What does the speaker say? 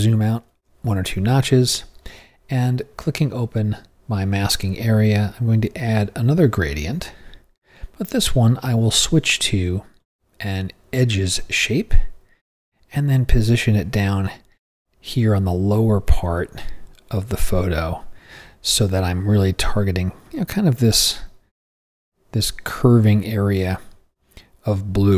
zoom out 1 or 2 notches, and clicking open my masking area, I'm going to add another gradient, but this one I will switch to an edges shape and then position it down here on the lower part of the photo so that I'm really targeting, kind of this curving area of blue.